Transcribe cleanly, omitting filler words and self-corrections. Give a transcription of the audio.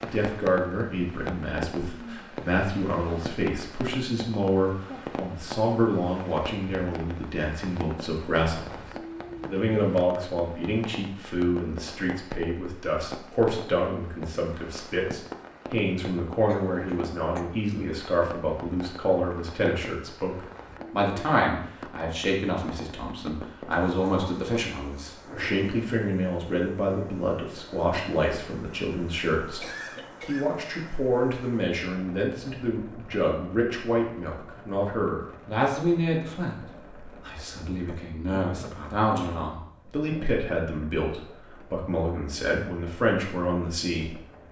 Jeff Gardner apron masked with Matthew Arnold's face pushes his mower on the somber lawn, watching narrowly the dancing motes of grasshoppers. Living in a bog swamp, eating cheap food in the streets paved with dust, horse dung and consumptive spits, Haynes, from the corner where he was nodding easily a scarf about the loose collar of his tennis shirt, spoke. By the time I had shaken off Mrs. Thompson, I was almost at the fishhongs. Her shapely fingernails reddened by the blood of squashed lice from the children's shirts. He watched her pour into the measure and thence into the jug rich white milk, not her. And as we neared the flat, I suddenly became nervous about Algernon. Billy Pitt had them built, Buck Mulligan said, when the French were on the sea.